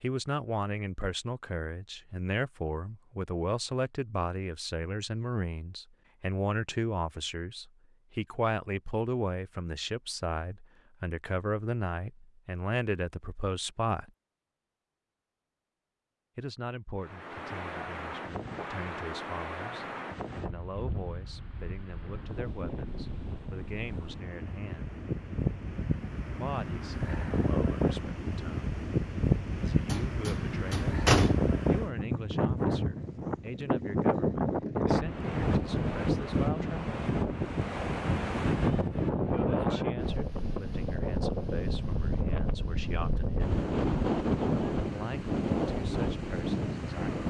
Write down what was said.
He was not wanting in personal courage, and therefore, with a well-selected body of sailors and marines, and 1 or 2 officers, he quietly pulled away from the ship's side under cover of the night and landed at the proposed spot. It is not important, continued the Englishman, turning to his followers, and in a low voice, bidding them look to their weapons, for the game was near at hand. "What?" he said in a low but respectful tone. "Is it you who have betrayed us? You are an English officer, agent of your government, and sent here to suppress this vile trouble?" "Go ahead," she answered, lifting her handsome face from her hands where she often hid. "Unlikely 2 such persons as I